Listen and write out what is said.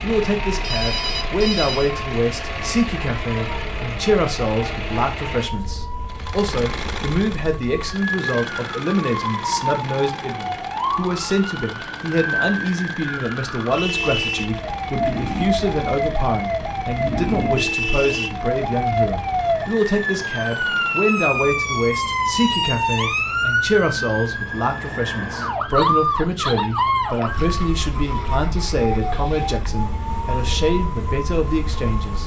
We will take this cab, wend our way to the west, seek a cafe, and cheer our souls with light refreshments. Also, the move had the excellent result of eliminating snub-nosed Edward, who was sent to bed. He had an uneasy feeling that Mr. Waller's gratitude would be effusive and overpowering, and he did not wish to pose as the brave young hero. We will take this cab, wend our way to the west, seek a cafe, and cheer our souls with light refreshments. Broken off prematurely, but I personally should be inclined to say that Comrade Jackson had a shade the better of the exchangers.